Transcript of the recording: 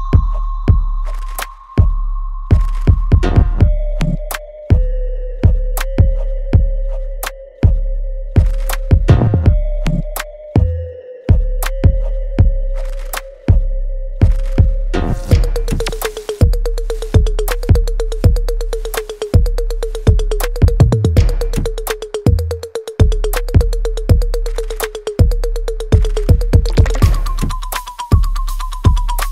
(no speech)